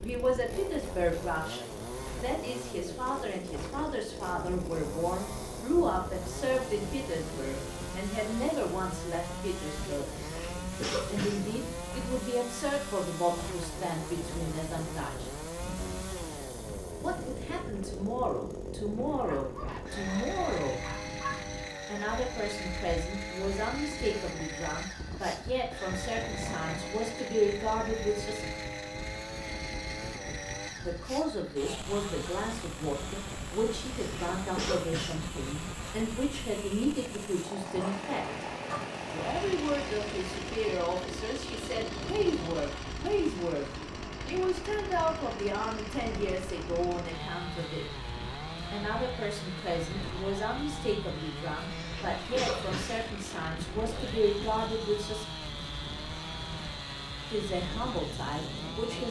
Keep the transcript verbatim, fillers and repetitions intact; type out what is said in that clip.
He was at Petersburg, Russia. That is, his father and his father's father were born, grew up and served in Petersburg, and had never once left Petersburg. And indeed, it would be absurd for the bomb to stand between us untouched. What would happen tomorrow, tomorrow, tomorrow? Another person present was unmistakably drunk, but yet, from certain signs, was to be regarded with suspicion. The cause of this was the glass of vodka which he had drunk after the champagne, and which had immediately produced an effect. To every word of his superior officers, he said, "Praise work, praise work." He was turned out of the army ten years ago on account of it. Another person present was unmistakably drunk, but yet, from certain signs, was to be regarded with suspicion. It is a humble type, which has